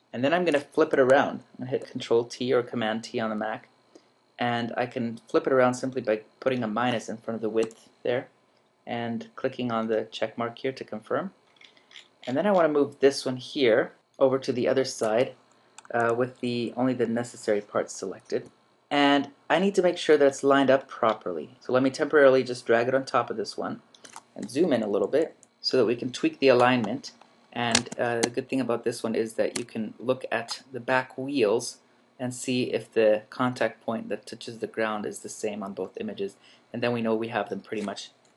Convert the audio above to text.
And then I'm going to flip it around. I'm going to hit Control-T or Command-T on the Mac. And I can flip it around simply by putting a minus in front of the width there and clicking on the check mark here to confirm. And then I want to move this one here over to the other side with only the necessary parts selected. And I need to make sure that it's lined up properly. So let me temporarily just drag it on top of this one and zoom in a little bit so that we can tweak the alignment. And the good thing about this one is that you can look at the back wheels and see if the contact point that touches the ground is the same on both images. And then we know we have them pretty much